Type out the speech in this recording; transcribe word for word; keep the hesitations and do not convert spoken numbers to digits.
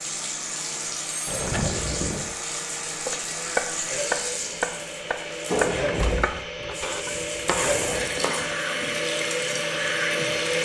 (no speech)